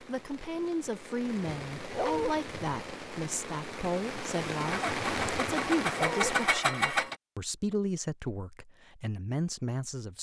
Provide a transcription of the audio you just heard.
The companions of free men. I like that, Miss Stackpole, said Ralph. It's a beautiful description. Were speedily set to work, and immense masses of